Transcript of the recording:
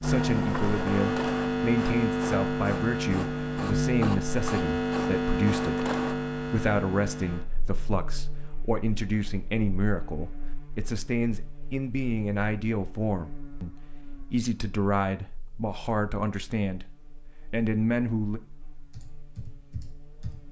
Such an equilibrium maintains itself by virtue of the same necessity that produced it. Without arresting the flux or introducing any miracle, it sustains in being an ideal form, easy to deride but hard to understand, and in men who